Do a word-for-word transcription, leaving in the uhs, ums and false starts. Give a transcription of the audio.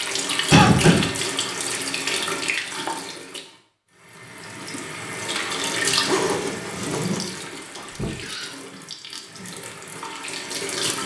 (no speech)